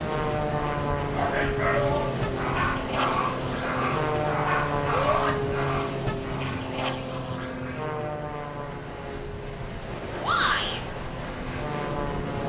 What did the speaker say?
(no speech)